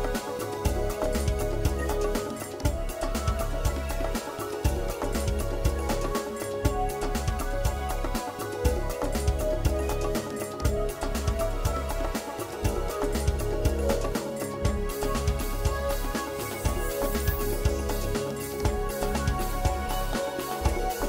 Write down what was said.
(no speech)